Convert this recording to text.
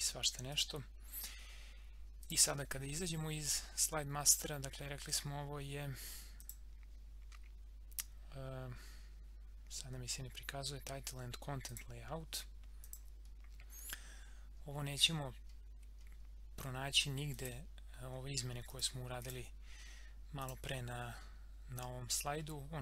svašta nešto. I sada kada izađemo iz Slide Mastera, dakle rekli smo ovo je, sada mi se ne prikazuje Title and Content Layout. Ovo nećemo pronaći nigde, ove izmene koje smo uradili malo pre na ovom slajdu.